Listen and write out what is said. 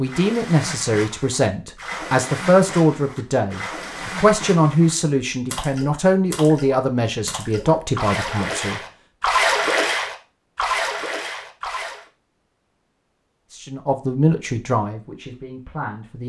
we deem it necessary to present, as the first order of the day, a question on whose solution depend not only all the other measures to be adopted by the Council, of the military drive which is being planned for the